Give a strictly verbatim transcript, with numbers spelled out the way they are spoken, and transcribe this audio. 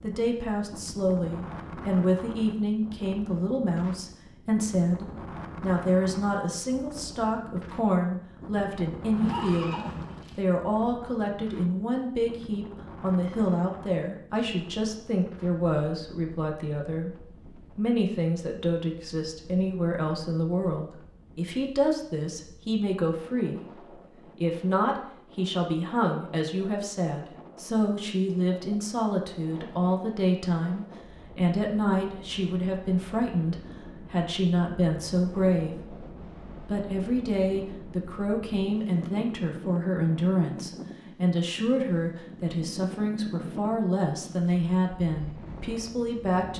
The day passed slowly, and with the evening came the little mouse and said, "Now there is not a single stalk of corn left in any field. They are all collected in one big heap on the hill out there." "I should just think there was," replied the other. "Many things that don't exist anywhere else in the world. If he does this, he may go free. If not, he shall be hung, as you have said." So she lived in solitude all the daytime, and at night she would have been frightened had she not been so brave. But every day the crow came and thanked her for her endurance, and assured her that his sufferings were far less than they had been. Peacefully back to